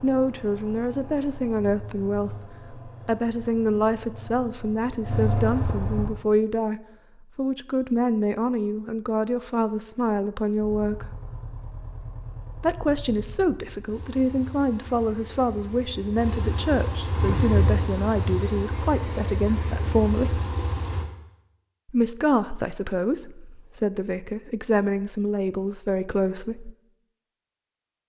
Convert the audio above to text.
No, children, there is a better thing on earth than wealth, a better thing than life itself, and that is to have done something before you die, for which good men may honour you, and God your Father smile upon your work." That question is so difficult that he is inclined to follow his father's wishes and enter the church, though you know better than I do that he was quite set against that formerly. "Miss Garth, I suppose?" said the vicar, examining some labels very closely.